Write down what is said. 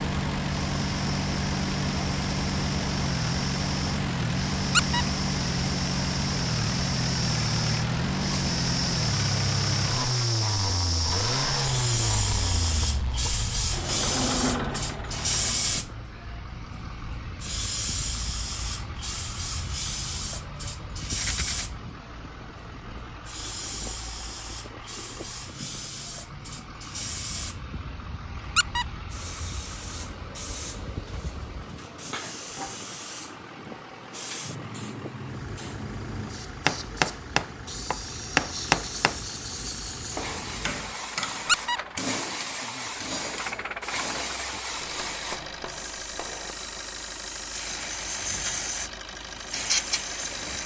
(no speech)